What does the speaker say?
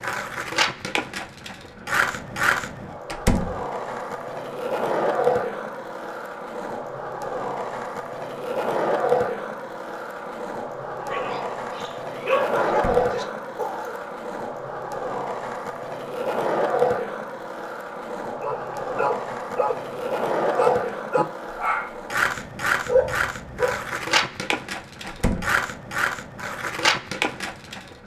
(no speech)